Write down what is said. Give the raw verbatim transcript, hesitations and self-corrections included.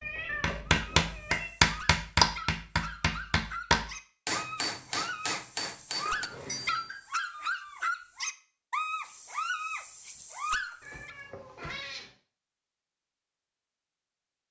(no speech)